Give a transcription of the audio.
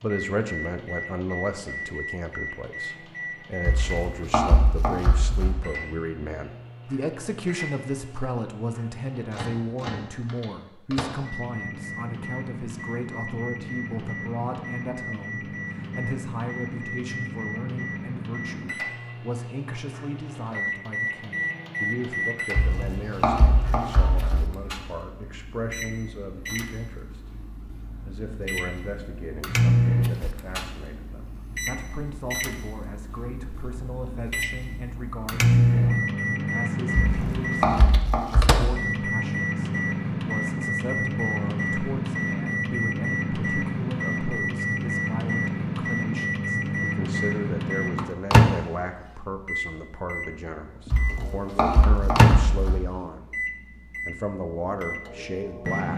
But his regiment went unmolested to a camping place, and its soldiers slept the brave sleep of wearied men. The execution of this prelate was intended as a warning to more, whose compliance, on account of his great authority both abroad and at home, and his high reputation for learning and virtue, was anxiously desired by the king. The youth looked at the men nearest him and saw, for the most part, expressions of deep interest, as if they were investigating something that had fascinated them. That prince also bore as great personal affection and regard to war, as his companions, sport and passions, was susceptible of towards a man who in any particular opposed his violent inclinations. He considered that there was denied a lack of purpose on the part of the generals. The formful current moved slowly on, and from the water, shaded black,